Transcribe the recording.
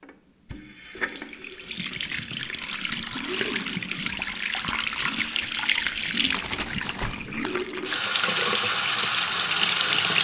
(no speech)